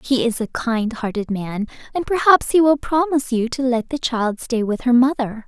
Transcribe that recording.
He is a kind-hearted man, and perhaps he will promise you to let the child stay with her mother.